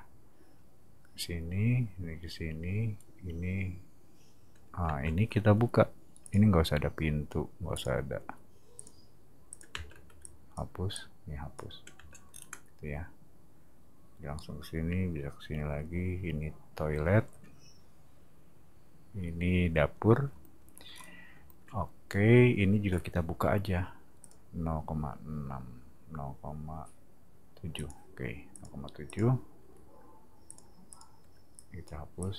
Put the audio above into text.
Sini, ini ke sini, ini. Ini kita buka. Ini nggak usah ada pintu, nggak usah ada. Hapus, ini hapus. Gitu ya. Langsung ke sini, bisa ke sini lagi. Ini toilet. Ini dapur. Oke, ini juga kita buka aja. 0,6, 0,7. Oke, 0,7. Kita hapus.